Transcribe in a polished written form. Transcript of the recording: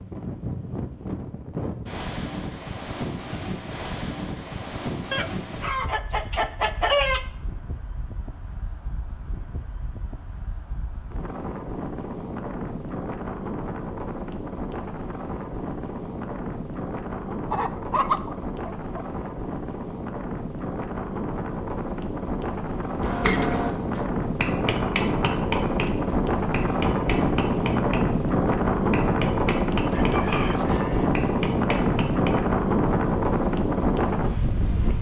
(no speech)